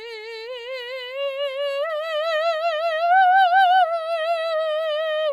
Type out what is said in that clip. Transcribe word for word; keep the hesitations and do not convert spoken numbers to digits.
(no speech)